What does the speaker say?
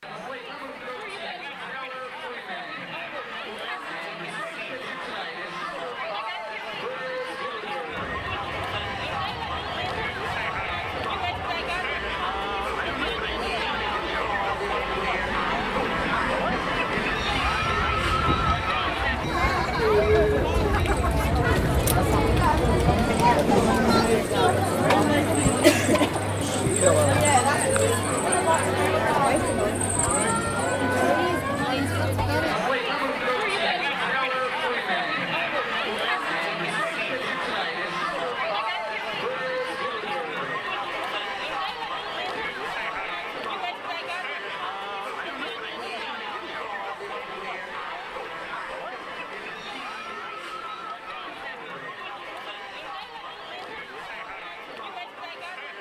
(no speech)